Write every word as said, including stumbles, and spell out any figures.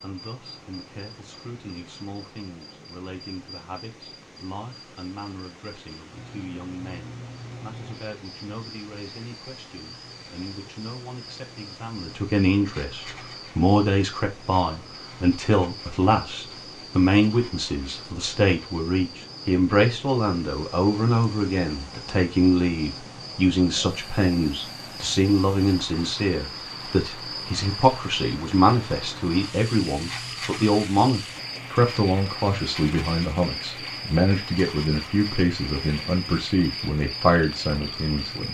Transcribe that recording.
and thus in the careful scrutiny of small things relating to the habits, life and manner of dressing of the two young men, matters about which nobody raised any question and in which no one except the examiner took any interest, more days crept by, until, at last, the main witnesses for the state were reached. He embraced Orlando over and over again at taking leave, using such pains to seem loving and sincere, that his hypocrisy was manifest to everyone but the old monarch. Crept along cautiously behind the hummocks, managed to get within a few paces of him unperceived when they fired simultaneously.